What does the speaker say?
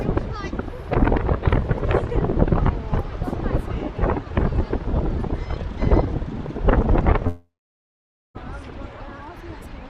(no speech)